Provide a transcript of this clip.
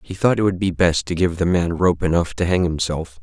He thought it would be best to give the man rope enough to hang himself,